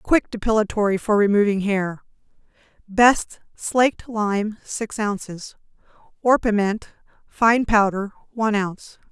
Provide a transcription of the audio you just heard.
Quick depilatory for removing hair. Best slaked lime 6 ounces. Orpiment fine powder 1 ounce.